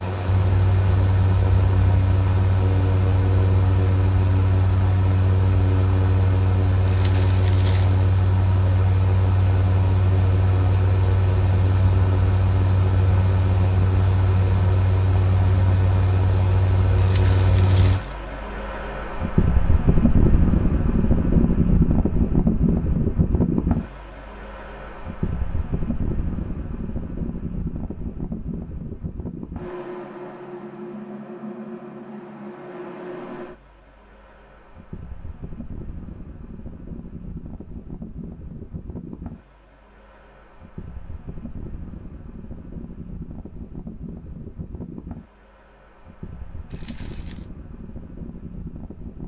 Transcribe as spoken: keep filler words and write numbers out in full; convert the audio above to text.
(no speech)